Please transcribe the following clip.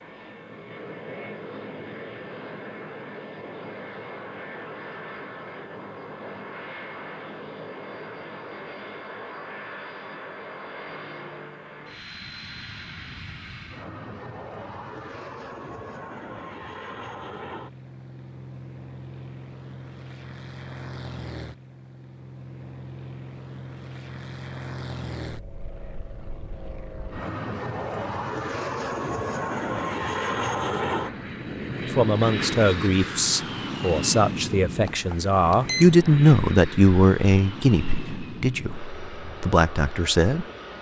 From amongst her griefs, for such the affections are. You didn't know that you were a guinea pig, did you? The Black Doctor said.